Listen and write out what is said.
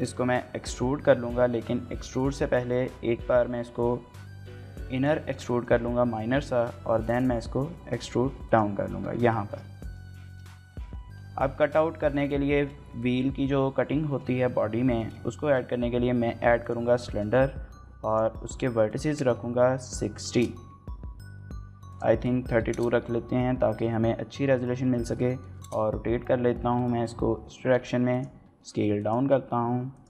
इसको मैं एक्सट्रूड कर लूँगा, लेकिन एक्सट्रूड से पहले एक बार मैं इसको इनर एक्सट्रूड कर लूँगा माइनर सा, और देन मैं इसको एक्सट्रूड डाउन कर लूँगा यहाँ पर। अब कट आउट करने के लिए व्हील की जो कटिंग होती है बॉडी में, उसको ऐड करने के लिए मैं ऐड करूँगा सिलेंडर और उसके वर्टिसेस रखूँगा 60, आई थिंक 32 रख लेते हैं ताकि हमें अच्छी रेजोल्यूशन मिल सके। और रोटेट कर लेता हूँ मैं इसको इस डायरेक्शन में, स्केल डाउन करता हूँ